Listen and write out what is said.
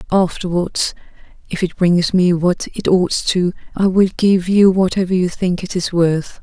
afterwards, if it brings me what it ought to, I will give you whatever you think it is worth.